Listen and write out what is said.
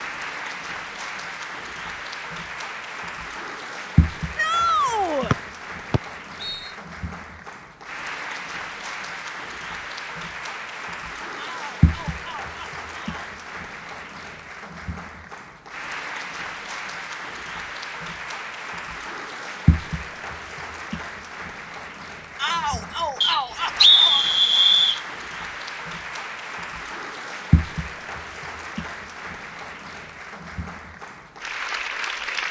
No!